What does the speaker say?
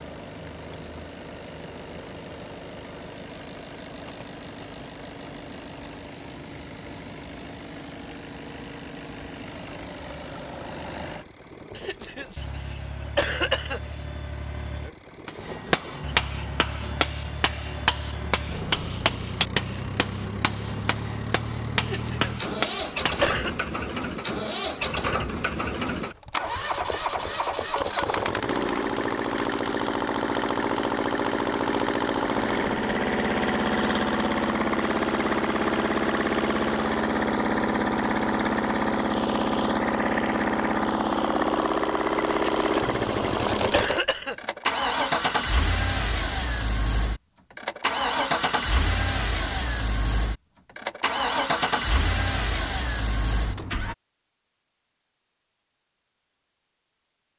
This